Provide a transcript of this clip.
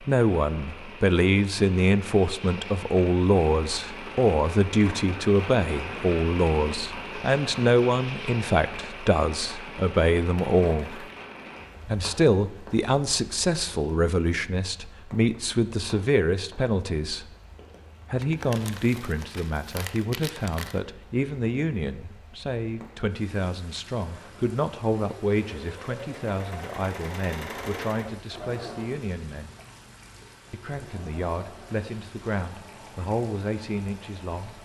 No one believes in the enforcement of all laws, or the duty to obey all laws, and no one, in fact, does obey them all. And still, the unsuccessful revolutionist meets with the severest penalties. Had he gone deeper into the matter, he would have found that even the Union, say 20,000 strong, could not hold up wages if 20,000 idle men were trying to displace the Union men. A crank in the yard let into the ground. The hole was 18 inches long